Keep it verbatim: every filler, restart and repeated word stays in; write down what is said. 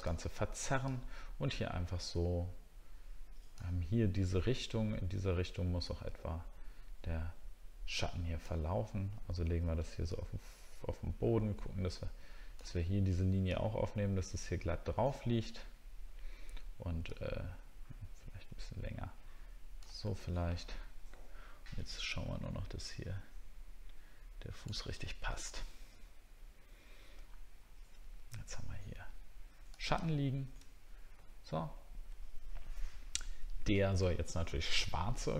Ganze verzerren und hier einfach so, ähm, hier diese Richtung, in dieser Richtung muss auch etwa der Schatten hier verlaufen. Also legen wir das hier so auf den, auf den Boden, gucken, dass wir, dass wir hier diese Linie auch aufnehmen, dass das hier glatt drauf liegt und äh, vielleicht ein bisschen länger. So vielleicht. Und jetzt schauen wir nur noch, dass hier der Fuß richtig passt. Jetzt haben wir hier Schatten liegen. So. Der soll jetzt natürlich schwarze